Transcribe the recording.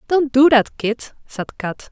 Don't do that, kid, said Kat.